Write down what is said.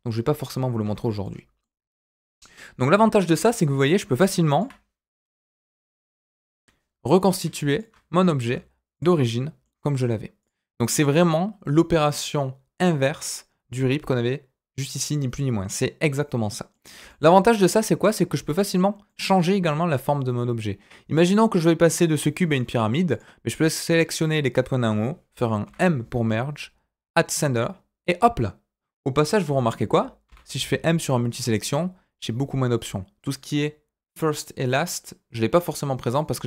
Donc je ne vais pas forcément vous le montrer aujourd'hui. Donc l'avantage de ça, c'est que vous voyez, je peux facilement reconstituer mon objet d'origine comme je l'avais. Donc c'est vraiment l'opération inverse du RIP qu'on avait juste ici, ni plus ni moins. C'est exactement ça. L'avantage de ça, c'est quoi? C'est que je peux facilement changer également la forme de mon objet. Imaginons que je vais passer de ce cube à une pyramide, mais je peux sélectionner les 4 points en haut, faire un M pour merge, add sender, et hop là. Au passage, vous remarquez quoi? Si je fais M sur un multisélection, j'ai beaucoup moins d'options. Tout ce qui est first et last, je ne l'ai pas forcément présent parce que